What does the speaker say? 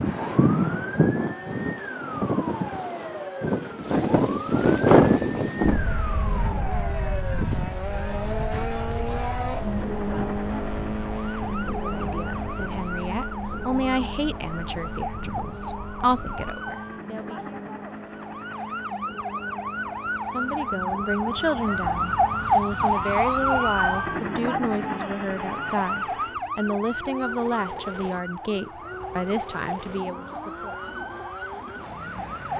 Good idea, said Henriette. Only I hate amateur theatricals. I'll think it over. They'll be here. Somebody go and bring the children down. And within a very little while subdued noises were heard outside, and the lifting of the latch of the yard gate, by this time to be able to support.